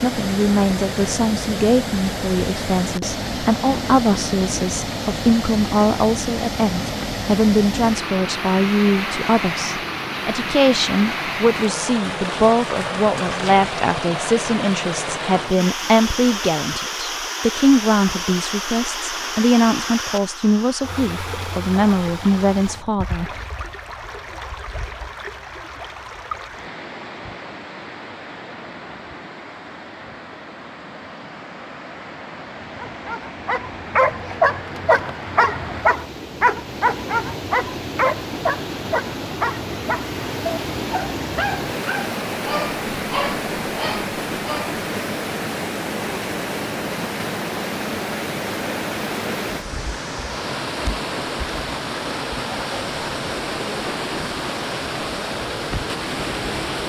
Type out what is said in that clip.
Nothing remained of the sums you gave me for your expenses, and all other sources of income are also at end, having been transferred by you to others. Education would receive the bulk of what was left after existing interests had been amply guaranteed. The king granted these requests, and the announcement caused universal grief for the memory of Noureddin's father.